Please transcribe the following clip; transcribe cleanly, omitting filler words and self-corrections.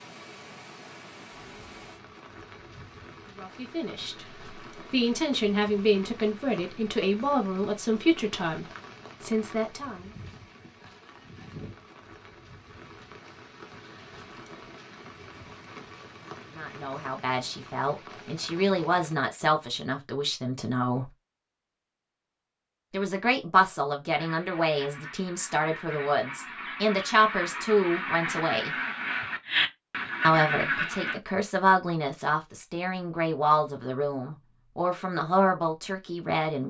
Roughly finished. The intention having been to convert it into a ballroom at some future time. Since that time, Not know how bad she felt, and she really was not selfish enough to wish them to know. There was a great bustle of getting under way as the team started for the woods, and the choppers, too, went away. However, to take the curse of ugliness off the staring gray walls of the room, or from the horrible turkey red and